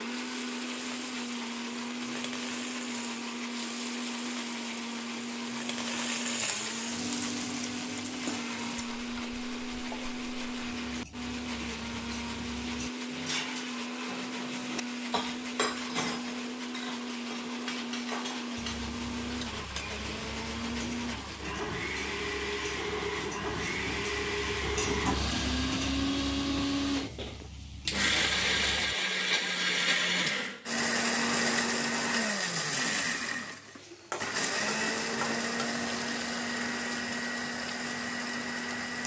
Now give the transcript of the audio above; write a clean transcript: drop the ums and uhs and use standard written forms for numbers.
(no speech)